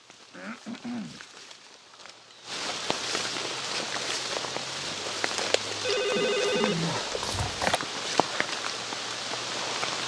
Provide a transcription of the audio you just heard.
(no speech)